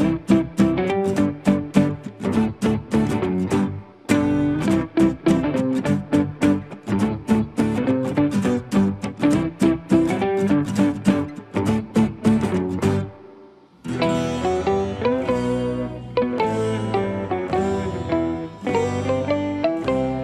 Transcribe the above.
(no speech)